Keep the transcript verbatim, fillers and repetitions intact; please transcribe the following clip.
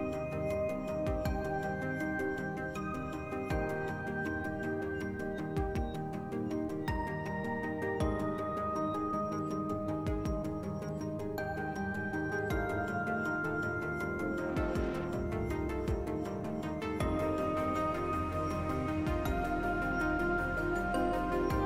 (no speech)